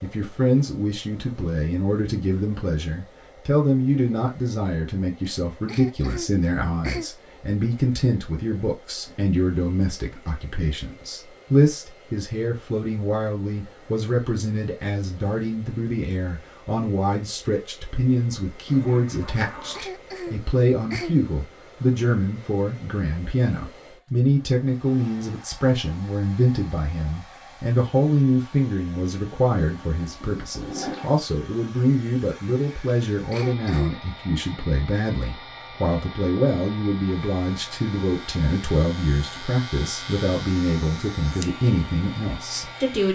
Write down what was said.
If your friends wish you to play in order to give them pleasure, tell them you do not desire to make yourself ridiculous in their eyes, and be content with your books and your domestic occupations. Liszt, his hair floating wildly, was represented as darting through the air on wide-stretched pinions with keyboards attached, a play on Flügel, the German for grand piano. Many technical means of expression were invented by him, and a wholly new fingering was required for his purposes. Also, it would bring you but little pleasure or renown if you should play badly, while to play well you would be obliged to devote 10 or 12 years to practice without being able to think of anything else.